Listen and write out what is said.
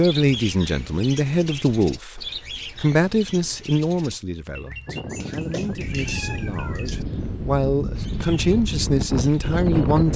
Ladies and gentlemen, the head of the wolf. Combativeness enormously developed, alimentiveness large, while conscientiousness is entirely one